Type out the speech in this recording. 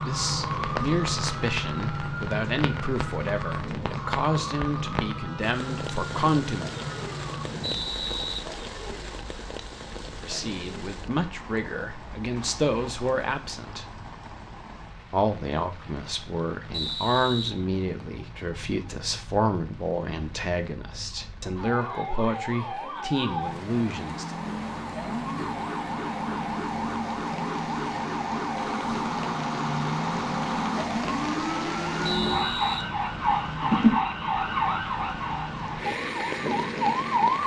This mere suspicion, without any proof whatever, caused him to be condemned for contumacy. Proceed with much rigor against those who are absent. All the alchemists were in arms immediately to refute this formidable antagonist. And lyrical poetry teemed with allusions to